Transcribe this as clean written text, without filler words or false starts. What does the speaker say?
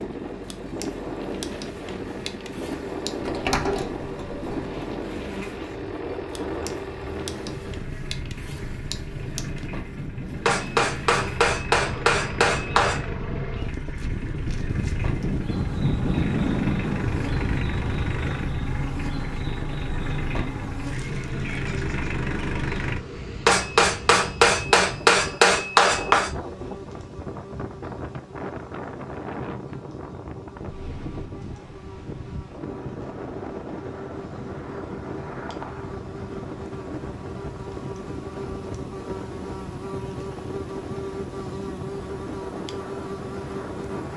(no speech)